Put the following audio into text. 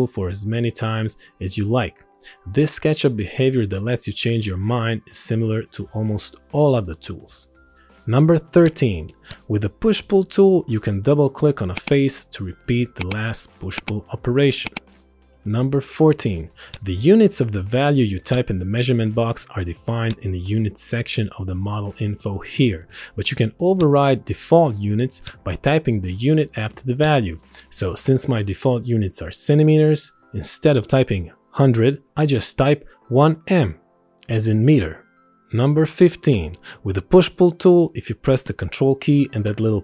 for as many times as you like. This SketchUp behavior that lets you change your mind is similar to almost all other tools. Number 13. With the push-pull tool, you can double-click on a face to repeat the last push-pull operation. Number 14. The units of the value you type in the measurement box are defined in the units section of the model info here, but you can override default units by typing the unit after the value. So since my default units are centimeters, instead of typing 100, I just type 1m, as in meter. Number 15. With the push-pull tool, if you press the Control key and that little